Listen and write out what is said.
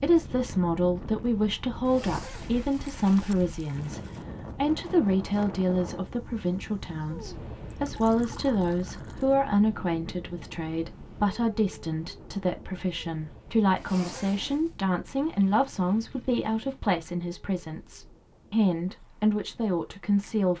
It is this model that we wish to hold up even to some Parisians, and to the retail dealers of the provincial towns, as well as to those who are unacquainted with trade, but are destined to that profession. To like conversation, dancing, and love songs would be out of place in his presence, and which they ought to conceal